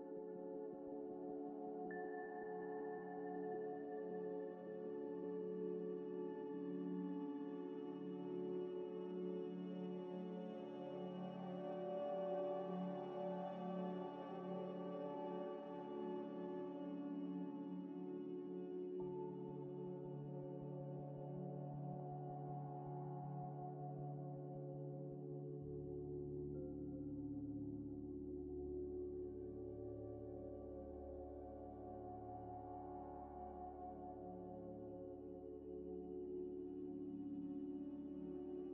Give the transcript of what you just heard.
(no speech)